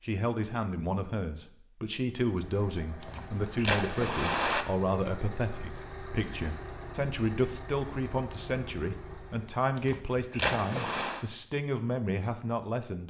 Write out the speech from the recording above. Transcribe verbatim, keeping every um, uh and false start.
She held his hand in one of hers, but she too was dozing, and the two made a pretty, or rather a pathetic, picture. Century doth still creep on to century, and time gave place to time. The sting of memory hath not lessened.